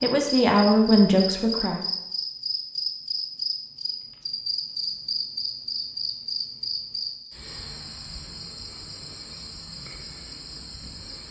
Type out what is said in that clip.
It was the hour when jokes were cracked.